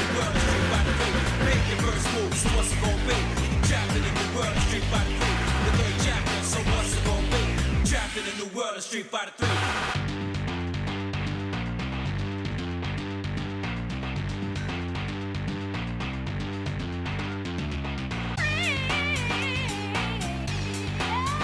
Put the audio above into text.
world straight by the way. Make your verse move, so what's it gonna be? Trapped in the world straight by the way. The third chapter, so what's it gonna be? Trapped in the world of Street Fighter 3.